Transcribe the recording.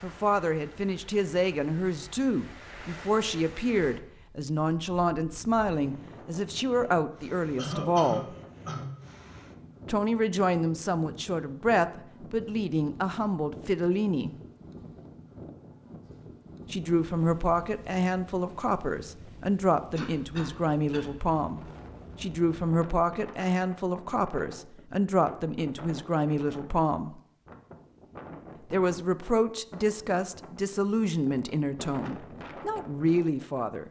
Her father had finished his egg and hers too, before she appeared, as nonchalant and smiling as if she were out the earliest of all. Tony rejoined them somewhat short of breath, but leading a humbled Fidolini. She drew from her pocket a handful of coppers and dropped them into his grimy little palm. She drew from her pocket a handful of coppers and dropped them into his grimy little palm. There was reproach, disgust, disillusionment in her tone. "Not really, Father.